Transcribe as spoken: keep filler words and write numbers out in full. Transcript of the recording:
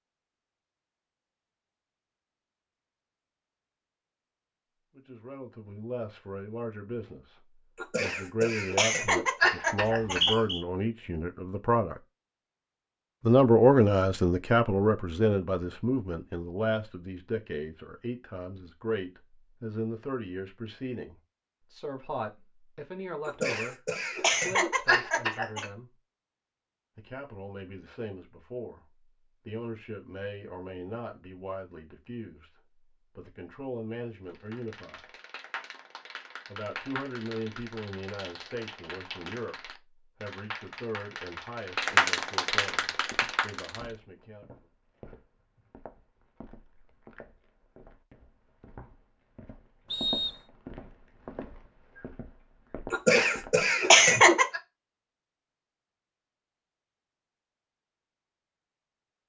which is relatively less for a larger business, as the greater the output, the smaller the burden on each unit of the product. The number organized and the capital represented by this movement in the last of these decades are eight times as great as in the thirty years preceding. Serve hot. If any are left over, split, toast, and butter them. The capital may be the same as before. The ownership may or may not be widely diffused, but the control and management are unified. About two hundred million people in the United States and Western Europe have reached the third and highest industrial plane, with the highest mechanical.